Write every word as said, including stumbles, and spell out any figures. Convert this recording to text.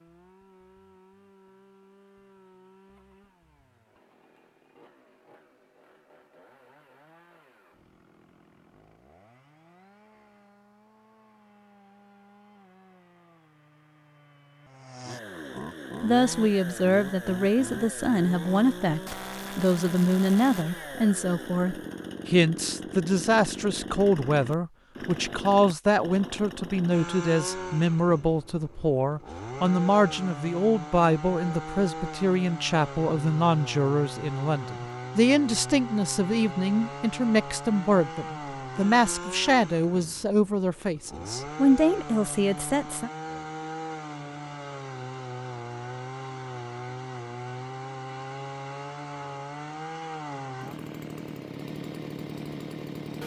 Thus we observe that the rays of the sun have one effect, those of the moon another, and so forth. Hence, the disastrous cold weather, which caused that winter to be noted as memorable to the poor, on the margin of the old Bible in the Presbyterian chapel of the nonjurors in London. The indistinctness of evening intermixed and blurred them. The mask of shadow was over their faces. When Dame Ilse had set some